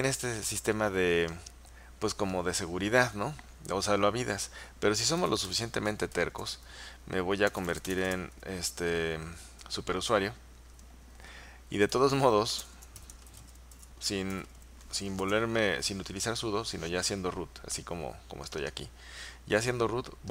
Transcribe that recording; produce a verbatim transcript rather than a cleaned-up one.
este sistema de, pues como de seguridad, ¿no? O salvavidas. Pero si somos lo suficientemente tercos, me voy a convertir en este superusuario. Y de todos modos, sin, sin volverme, sin utilizar sudo, sino ya haciendo root, así como, como estoy aquí. Ya haciendo root,